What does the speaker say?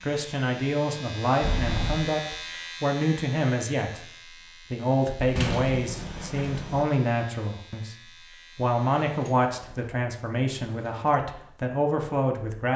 Christian ideals of life and conduct were new to him as yet; the old pagan ways seemed only natural, while Monica watched the transformation with a heart that overflowed with gratitude.